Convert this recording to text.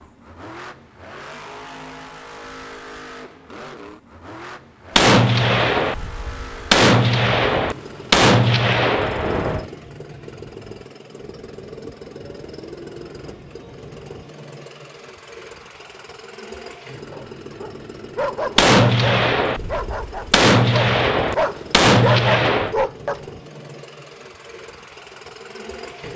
(no speech)